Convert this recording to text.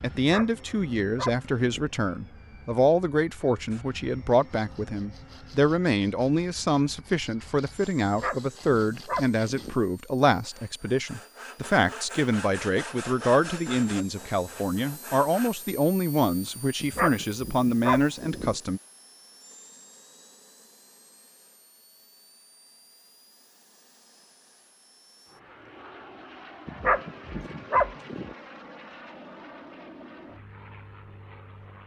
At the end of 2 years after his return, of all the great fortunes which he had brought back with him, there remained only a sum sufficient for the fitting out of a third, and as it proved, a last expedition. The facts given by Drake with regard to the Indians of California are almost the only ones which he furnishes upon the manners and customs